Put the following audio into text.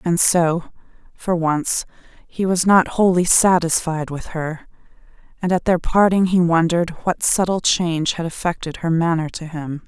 And so, for once, he was not wholly satisfied with her, and at their parting he wondered what subtle change had affected her manner to him.